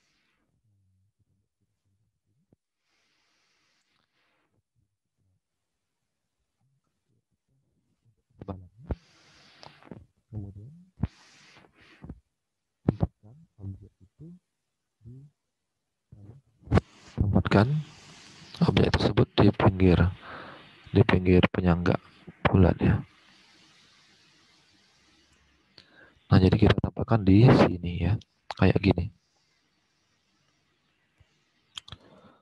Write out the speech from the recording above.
Kemudian tempatkan objek itu objek tersebut di pinggir penyangga bulat ya. Nah, jadi kita tampilkan di sini ya, kayak gini.